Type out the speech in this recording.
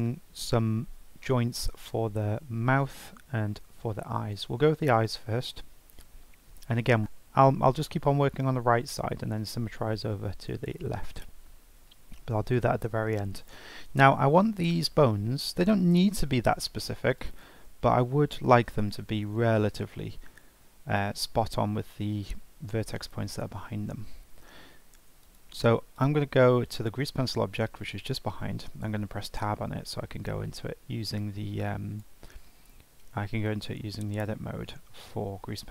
some joints for the mouth and for the eyes. We'll go with the eyes first, and again I'll just keep on working on the right side and then symmetrize over to the left, but I'll do that at the very end. Now I want these bones, they don't need to be that specific, but I would like them to be relatively spot on with the vertex points that are behind them. So I'm going to go to the grease pencil object, which is just behind. I'm going to press tab on it so I can go into it using the edit mode for grease